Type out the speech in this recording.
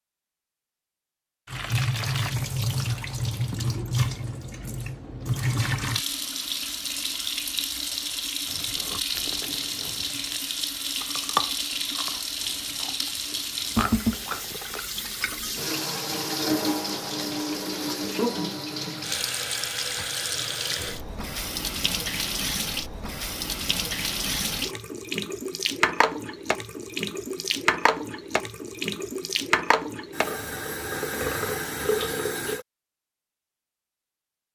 (no speech)